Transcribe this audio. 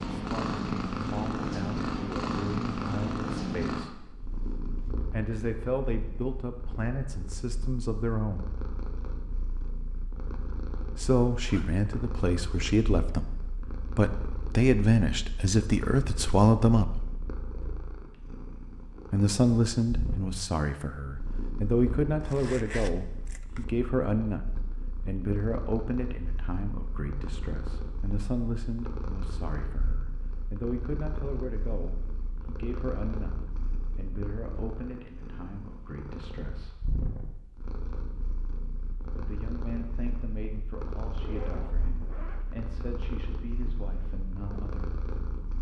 falling down into a brilliant space. And as they fell, they built up planets and systems of their own. So she ran to the place where she had left them, but they had vanished as if the earth had swallowed them up. And the sun listened and was sorry for her, and though he could not tell her where to go, he gave her a nut and bid her open it in a time of great distress. And the sun listened and was sorry for her, and though he could not tell her where to go, he gave her a nut and bid her open it in a time of great distress. But the young man thanked the maiden for all she had done for him, and said she should be his wife and none other.